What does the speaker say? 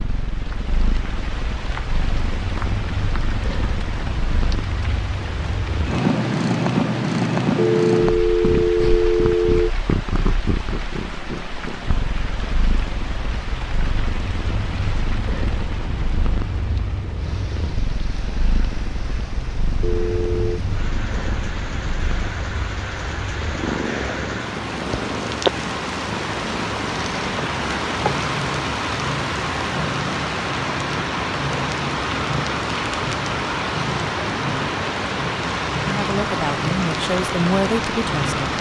Shows them worthy to be trusted.